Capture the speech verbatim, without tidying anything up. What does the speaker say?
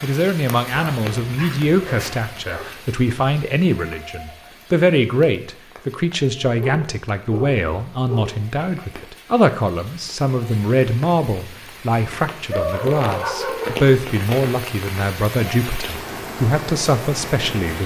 It is only among animals of mediocre stature that we find any religion. The very great, the creatures gigantic like the whale, are not endowed with it. Other columns, some of them red marble, lie fractured on the grass. Both be more lucky than their brother Jupiter, who had to suffer specially with